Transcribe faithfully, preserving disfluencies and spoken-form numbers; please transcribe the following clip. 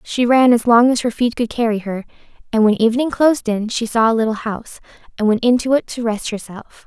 She ran as long as her feet could carry her, and when evening closed in, she saw a little house, and went into it to rest herself.